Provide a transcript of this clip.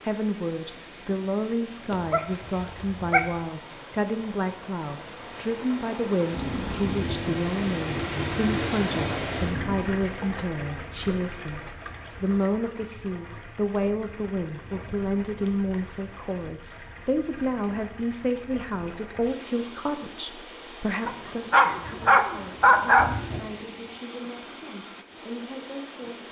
Heavenward, the lowering sky was darkened by wild, scudding black clouds, driven by the wind, through which the young man seemed plunging and hiding as in terror. She listened. The moan of the sea, the wail of the wind, were blended in mournful chorus. They would now have been safely housed at Oldfield Cottage. Perhaps those who could have heard the strange recital that she would not come, and had therefore